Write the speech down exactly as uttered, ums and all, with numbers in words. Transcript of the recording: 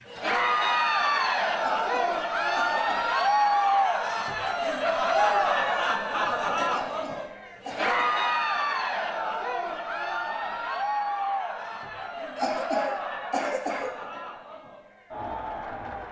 (no speech)